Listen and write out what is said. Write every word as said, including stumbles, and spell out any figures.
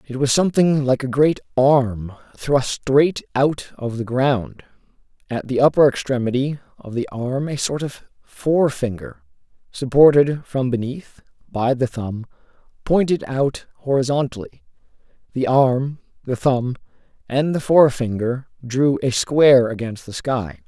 It was something like a great arm thrust straight out of the ground. At the upper extremity of the arm, a sort of forefinger, supported from beneath by the thumb, pointed out horizontally. The arm, the thumb, and the forefinger drew a square against the sky.